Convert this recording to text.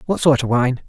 What sort of wine?